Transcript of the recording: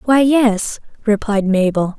"Why, yes," replied Mabel.